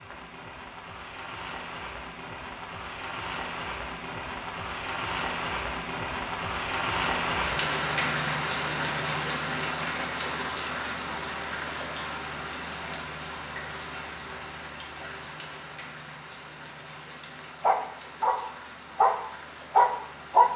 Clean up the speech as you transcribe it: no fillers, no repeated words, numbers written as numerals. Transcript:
(no speech)